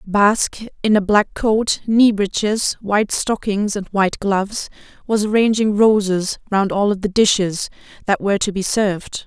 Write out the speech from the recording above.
Basque, in a black coat, knee breeches, white stockings and white gloves, was arranging roses round all of the dishes that were to be served.